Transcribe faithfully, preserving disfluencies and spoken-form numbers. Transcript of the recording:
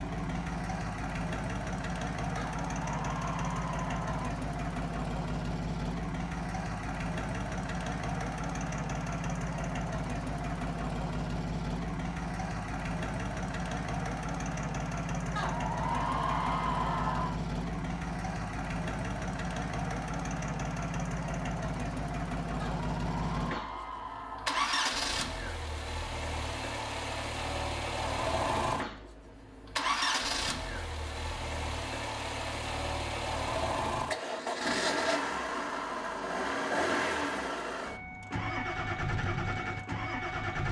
(no speech)